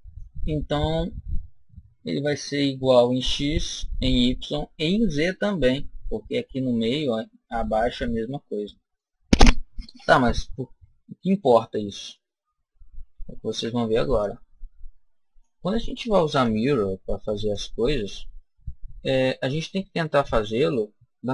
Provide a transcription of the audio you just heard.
Então ele vai ser igual em x, em y, em z também, porque aqui no meio, ó, abaixo é a mesma coisa. Tá, mas o que importa isso? É o que vocês vão ver agora. Quando a gente vai usar mirror para fazer as coisas, a gente tem que tentar fazê-lo